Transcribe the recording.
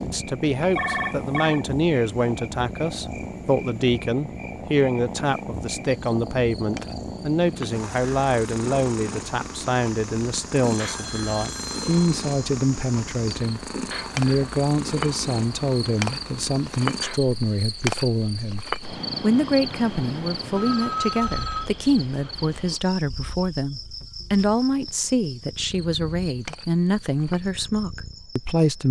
It's to be hoped that the mountaineers won't attack us, thought the deacon, hearing the tap of the stick on the pavement and noticing how loud and lonely the tap sounded in the stillness of the night. Keen-sighted and penetrating, and the glance of his son told him that something extraordinary had befallen him. When the great company were fully met together, the king led forth his daughter before them, and all might see that she was arrayed in nothing but her smock. He placed